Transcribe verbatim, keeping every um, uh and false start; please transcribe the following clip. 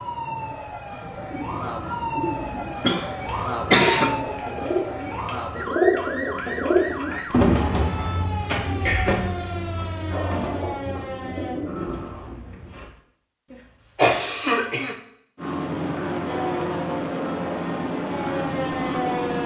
(no speech)